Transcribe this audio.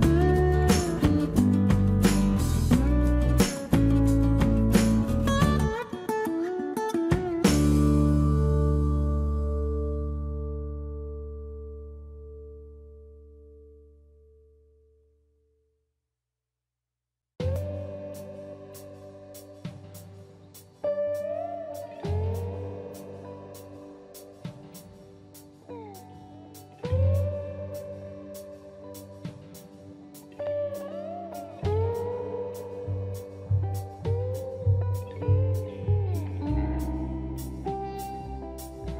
(no speech)